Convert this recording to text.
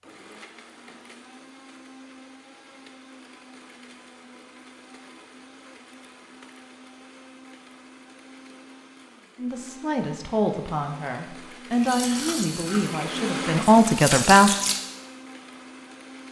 The slightest hold upon her, and I really believe I should have been altogether baffled.